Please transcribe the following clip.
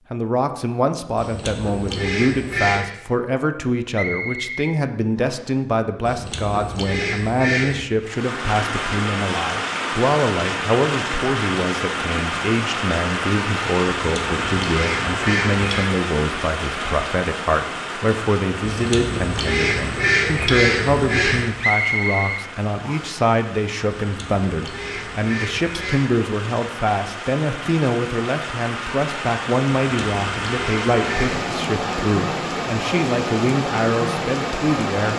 and the rocks in one spot at that moment were rooted fast forever to each other, which thing had been destined by the blessed gods when a man in his ship should have passed between them alive. To all alike, however poor he was that came, aged man gave his oracle with his will, and freed many from their woes by his prophetic art. Wherefore they visited and tended him. Concurrent held her between the clashing rocks, and on each side they shook and thundered, and the ship's timbers were held fast. Then Athena with her left hand thrust back one mighty rock, and with her right pushed the ship through, and she like a winged arrow sped through the air,